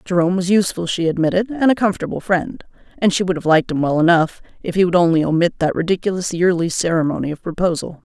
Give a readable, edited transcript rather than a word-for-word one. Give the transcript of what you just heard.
Jerome was useful, she admitted, and a comfortable friend, and she would have liked him well enough if he would only omit that ridiculous yearly ceremony of proposal.